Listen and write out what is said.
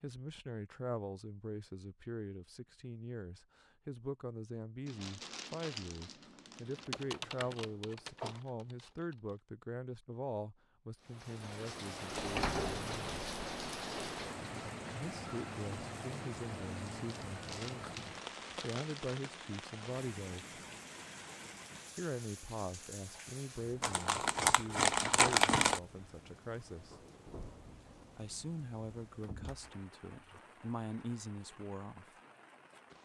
His missionary travels embraces a period of 16 years, his book on the Zambezi, 5 years, and if the great traveler lives to come home, his third book, the grandest of all, must contain the records of This state dress, King Kazinga and Susan surrounded by his chiefs and bodyguards. Here I may pause to ask any brave man if he would compose himself in such a crisis. I soon, however, grew accustomed to it, and my uneasiness wore off.